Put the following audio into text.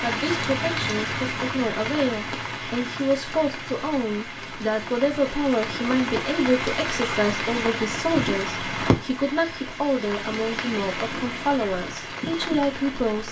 But this protection was not available, and he was forced to own that whatever power he might be able to exercise over his soldiers, he could not keep order among the mob of followers. Each like repose